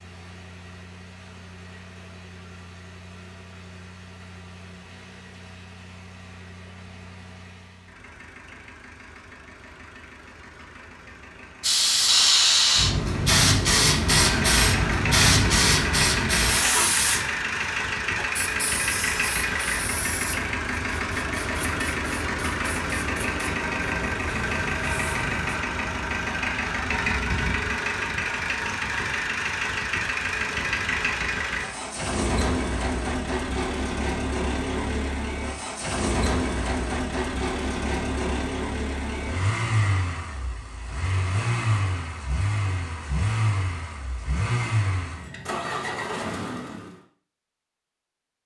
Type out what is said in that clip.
(no speech)